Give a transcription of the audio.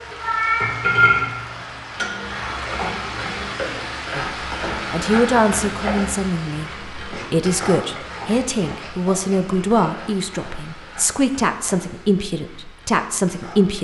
And he would answer condescendingly, "It is good." Herr Tink, who was in her boudoir eavesdropping, squeaked out something impudent,